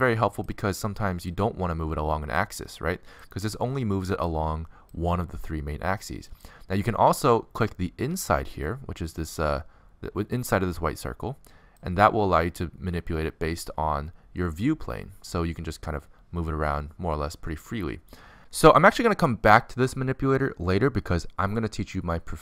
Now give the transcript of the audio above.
very helpful because sometimes you don't want to move it along an axis, right? Because this only moves it along one of the 3 main axes. Now you can also click the inside here, which is this inside of this white circle, and that will allow you to manipulate it based on your view plane. So you can just kind of move it around more or less pretty freely. So I'm actually going to come back to this manipulator later because I'm going to teach you my